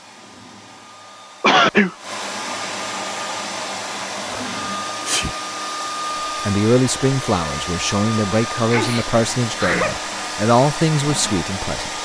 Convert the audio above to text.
And the early spring flowers were showing their bright colors in the parsonage garden, and all things were sweet and pleasant.